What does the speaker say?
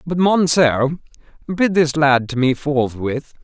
But, Monsieur, bid this lad to me forthwith.